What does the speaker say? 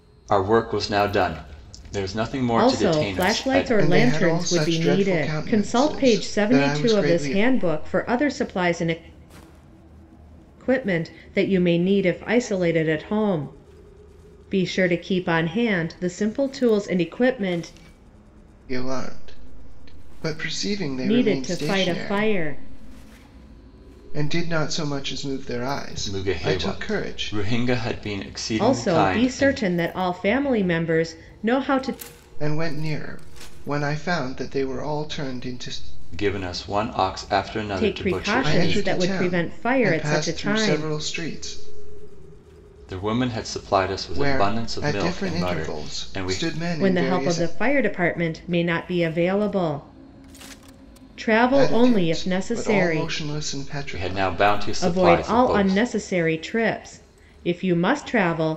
Our work was now done. There's nothing more to detain us. Flashlights or lanterns would be needed. Consult page 72 of this handbook for other supplies and equipment that you may need if isolated at home. Be sure to keep on hand the simple tools and equipment you learned, but perceiving they needed to fight a fire, and did not so much as move their eyes. I took courage. Ruhinga had been exceedingly kind. Also, be certain that all family members know how to... And went nearer, when I found that they were all turned into... Given us one ox after another to butcher. Take precautions that would prevent fire at such a time. Several streets. The woman had supplied us with abundance of milk and butter, and we stood men when the help of the fire department may not be available. Travel only if necessary. We had now bounteous supplies. Avoid all unnecessary trips. If you must travel,